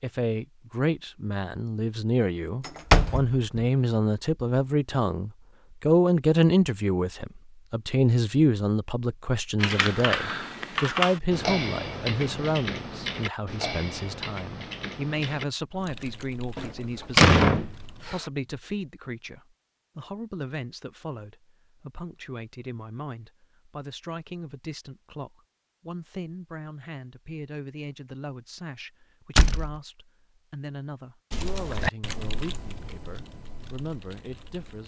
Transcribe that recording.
If a great man lives near you, one whose name is on the tip of every tongue, go and get an interview with him. Obtain his views on the public questions of the day. Describe his home life and his surroundings and how he spends his time. He may have a supply of these green orchids in his possession, possibly to feed the creature. The horrible events that followed are punctuated in my mind by the striking of a distant clock. One thin brown hand appeared over the edge of the lowered sash, which he grasped, and then another. You are writing for a weekly paper. Remember, it differs